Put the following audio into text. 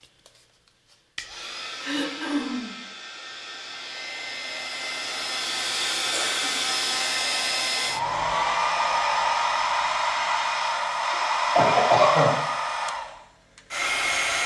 (no speech)